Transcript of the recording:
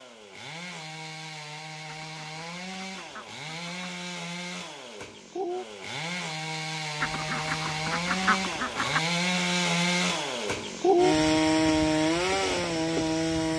(no speech)